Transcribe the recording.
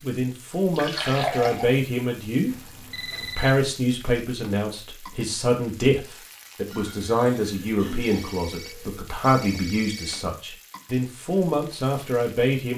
Within 4 months after I bade him adieu, Paris newspapers announced his sudden death. It was designed as a European closet, but could hardly be used as such. Within 4 months after I bade him